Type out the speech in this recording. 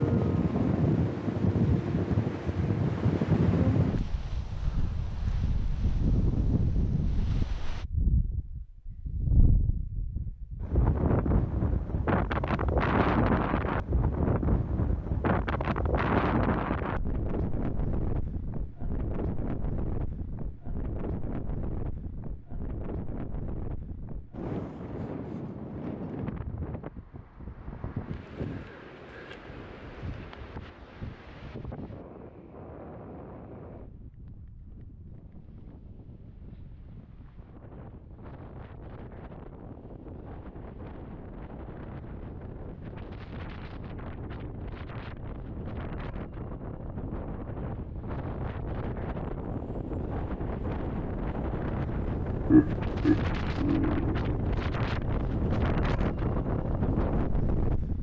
(no speech)